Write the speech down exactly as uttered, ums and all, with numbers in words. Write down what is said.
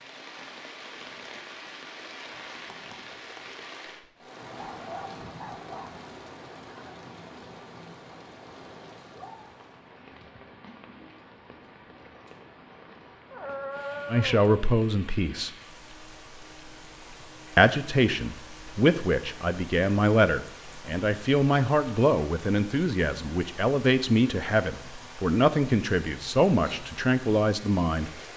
I shall repose in peace. Agitation, with which I began my letter, and I feel my heart glow with an enthusiasm which elevates me to heaven, for nothing contributes so much to tranquilize the mind